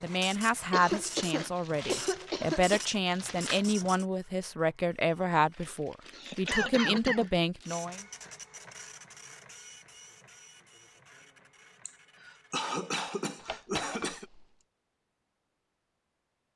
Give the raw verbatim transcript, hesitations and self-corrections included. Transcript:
The man has had his chance already, a better chance than anyone with his record ever had before. We took him into the bank knowing...